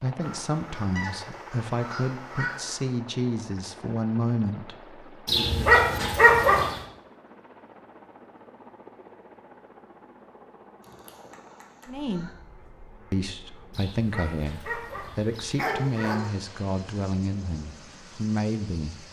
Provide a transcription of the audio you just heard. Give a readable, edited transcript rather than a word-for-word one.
I think sometimes, if I could but see Jesus for one moment. Name? At least, I think I have. That accepting man has God dwelling in him. He made me.